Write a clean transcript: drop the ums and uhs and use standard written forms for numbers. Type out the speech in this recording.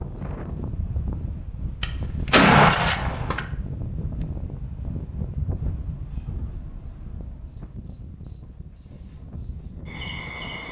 (no speech)